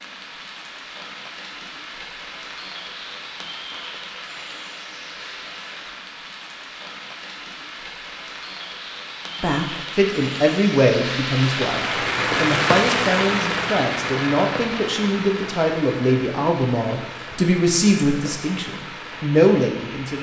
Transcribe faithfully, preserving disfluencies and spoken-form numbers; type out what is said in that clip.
Back fit in every way to become his wife, and the highest barons of France did not think that she needed the title of Lady Albemarle to be received with distinction. No lady considered